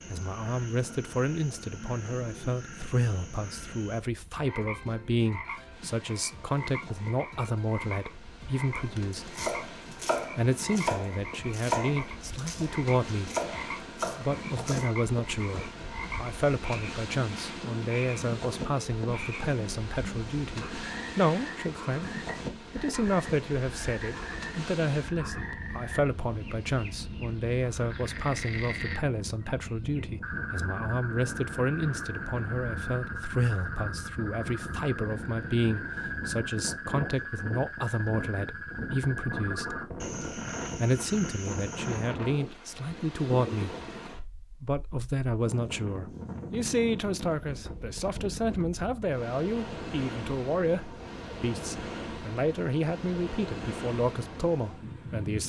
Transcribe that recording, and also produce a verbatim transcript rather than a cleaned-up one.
As my arm rested for an instant upon her, I felt a thrill pass through every fiber of my being, such as contact with no other mortal had even produced. And it seemed to me that she had leaned slightly toward me, but of that I was not sure. I fell upon it by chance, one day as I was passing above the palace on patrol duty. No, she exclaimed, it is enough that you have said it, and that I have listened. I fell upon it by chance, one day as I was passing above the palace on patrol duty. As my arm rested for an instant upon her, I felt a thrill pass through every fiber of my being, such as contact with no other mortal had even produced. And it seemed to me that she had leaned slightly toward me, but of that I was not sure. You see, Toystalkers, the softer sentiments have their value, even to a warrior. Beasts. And later he had me repeat it before Lorcus Ptolemy, and the